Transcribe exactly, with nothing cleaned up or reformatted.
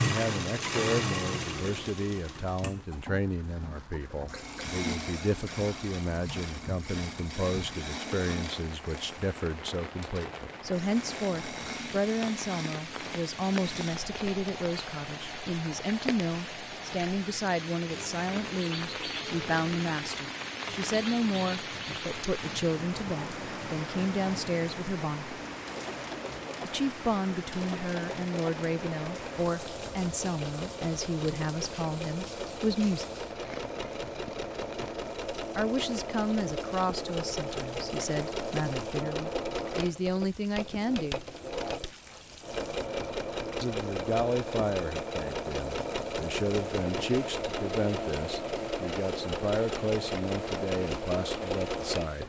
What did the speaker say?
We have an extraordinary diversity of talent and training in our people. It would be difficult to imagine a company composed of experiences which differed so completely. So henceforth, Brother Anselmo was almost domesticated at Rose Cottage. In his empty mill, standing beside one of its silent looms, we found the master. She said no more, but put the children to bed, then came downstairs with her bonnet. The chief bond between her and Lord Ravenel, or Anselmo, as he would have us call him, was music. "Our wishes come as a cross to us sometimes," he said, rather bitterly. "It is the only thing I can do." The galley fire had caved in. There should have been cheeks to prevent this. We got some fireplace enough today and plastered up the side.